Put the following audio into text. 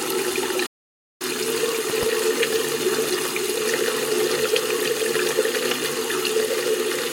(no speech)